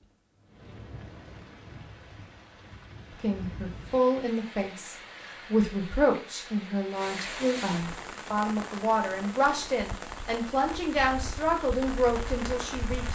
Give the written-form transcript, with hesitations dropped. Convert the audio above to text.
looking her full in the face, with reproach in her large blue eyes. Bottom of the water, and rushed in, and plunging down struggled and groped until she reached